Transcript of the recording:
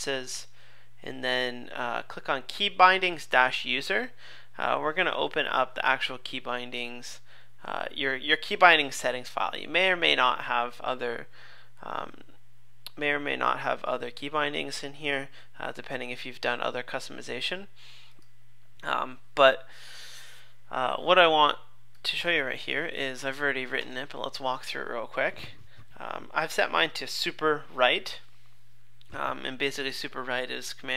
and then click on key bindings-user. We're going to open up the actual key bindings, your key binding settings file. You may or may not have other key bindings in here, depending if you've done other customization. But what I want to show you right here is I've already written it, but let's walk through it real quick. I've set mine to super right, and basically super right is command